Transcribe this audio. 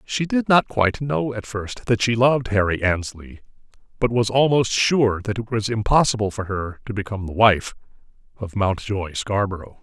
She did not quite know at first that she loved Harry Annesley, but was almost sure that it was impossible for her to become the wife of Mountjoy Scarborough.